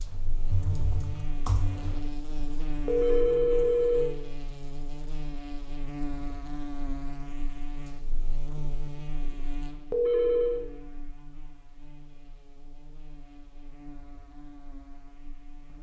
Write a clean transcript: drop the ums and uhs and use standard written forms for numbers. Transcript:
(no speech)